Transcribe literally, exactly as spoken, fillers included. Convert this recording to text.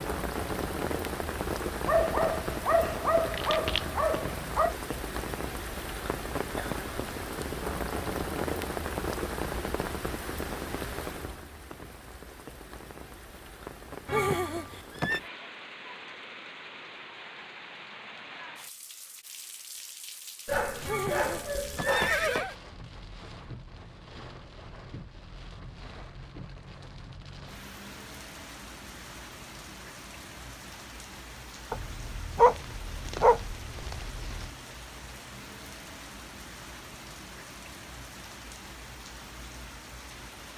(no speech)